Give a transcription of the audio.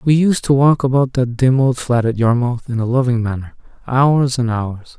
We used to walk about that dim old flat at Yarmouth in a loving manner, hours and hours.